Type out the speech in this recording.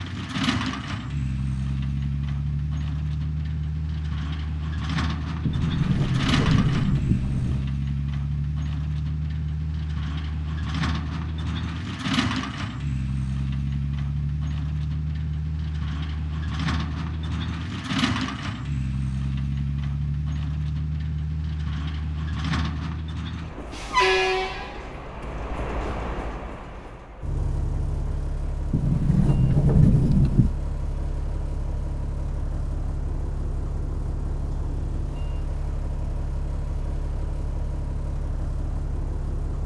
(no speech)